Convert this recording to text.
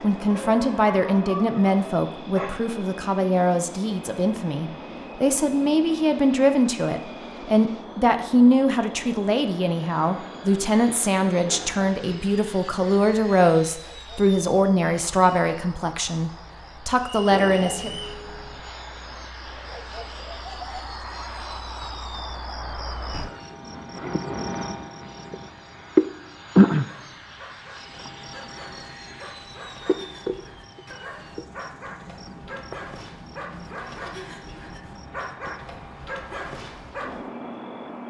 When confronted by their indignant menfolk with proof of the caballero's deeds of infamy, they said maybe he had been driven to it, and that he knew how to treat a lady anyhow. Lieutenant Sandridge turned a beautiful couleur de rose through his ordinary strawberry complexion, tucked the letter in his hip.